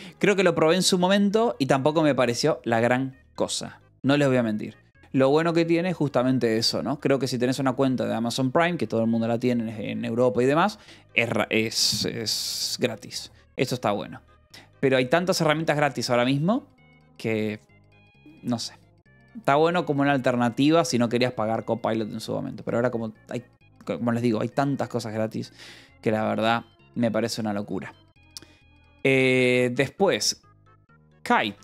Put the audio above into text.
Creo que lo probé en su momento y tampoco me pareció la gran cosa. No les voy a mentir. Lo bueno que tiene es justamente eso, ¿no? Creo que si tenés una cuenta de Amazon Prime, que todo el mundo la tiene en Europa y demás, es gratis. Esto está bueno. Pero hay tantas herramientas gratis ahora mismo que, no sé. Está bueno como una alternativa si no querías pagar Copilot en su momento. Pero ahora como les digo, hay tantas cosas gratis que la verdad me parece una locura. Después, Kite.